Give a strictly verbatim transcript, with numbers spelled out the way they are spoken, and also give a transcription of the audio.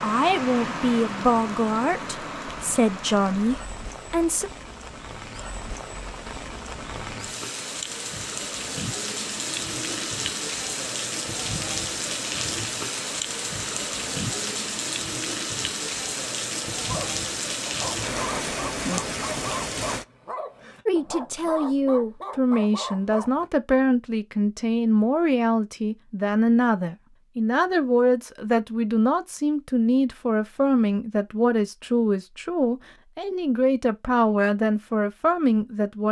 I won't be a boggart, said Johnny, and so... to tell you. Information does not apparently contain more reality than another. In other words, that we do not seem to need for affirming that what is true is true any greater power than for affirming that what